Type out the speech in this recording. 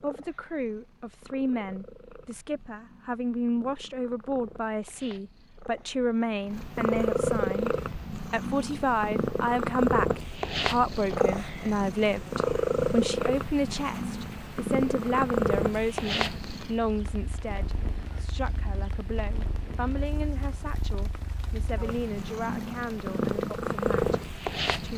Of the crew of 3 men, the skipper having been washed overboard by a sea, but 2 remain, and they have signed. At 45, I have come back, heartbroken, and I have lived. When she opened the chest, the scent of lavender and rosemary, long since dead, struck her like a blow. Fumbling in her satchel, Miss Evelina drew out a candle and a box of matches.